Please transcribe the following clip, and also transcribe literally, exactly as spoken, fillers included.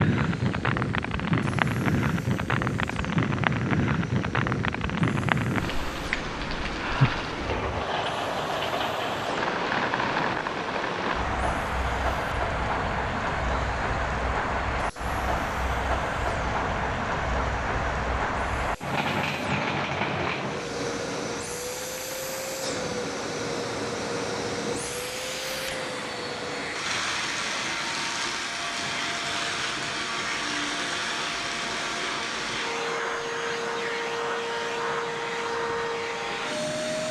(no speech)